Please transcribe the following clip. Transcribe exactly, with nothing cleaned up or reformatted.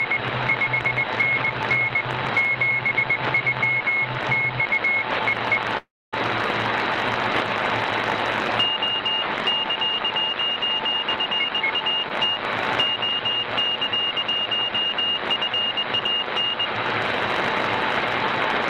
(no speech)